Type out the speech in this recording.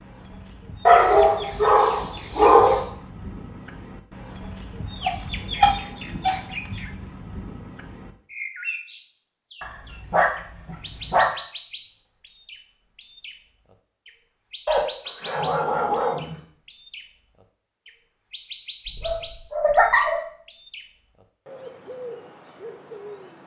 (no speech)